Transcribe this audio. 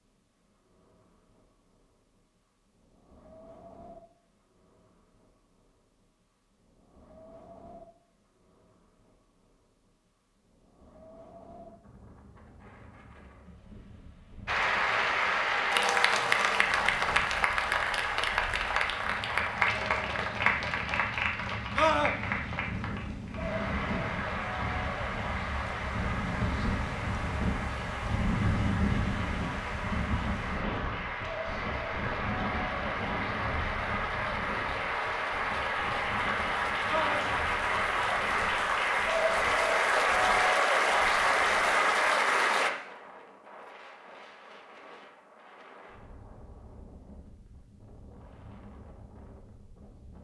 (no speech)